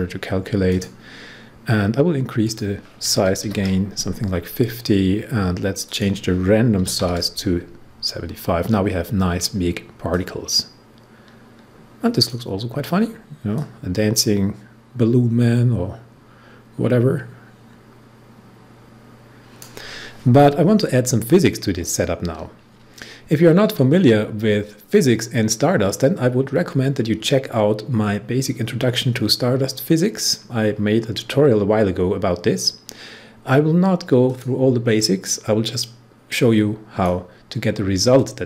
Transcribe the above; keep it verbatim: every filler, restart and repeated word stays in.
to calculate. And I will increase the size again, something like fifty, and let's change the random size to seventy-five. Now we have nice big particles. And this looks also quite funny, you know, a dancing balloon man or whatever. But I want to add some physics to this setup now. If you're not familiar with physics and Stardust, then I would recommend that you check out my basic introduction to Stardust physics. I made a tutorial a while ago about this. I will not go through all the basics. I will just show you how to get the result that